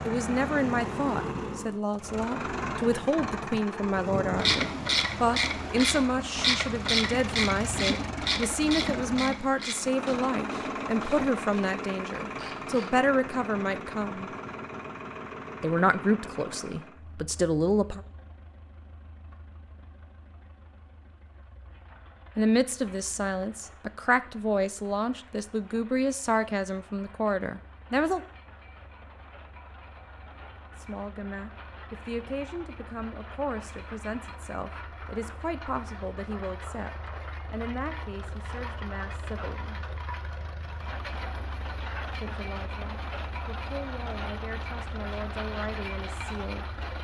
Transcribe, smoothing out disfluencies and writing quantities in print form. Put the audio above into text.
"It was never in my thought," said Launcelot, "to withhold the queen from my lord Arthur. But, insomuch she should have been dead for my sake, meseemeth it was my part to save her life, and put her from that danger, till better recover might come." They were not grouped closely, but stood a little apart. In the midst of this silence, a cracked voice launched this lugubrious sarcasm from the corridor. "There was a small Gamet. If the occasion to become a chorister presents itself, it is quite possible that he will accept, and in that case he serves the mass civilly." Said Sir Launcelot, "For full well I dare trust my lord's own writing on his seal.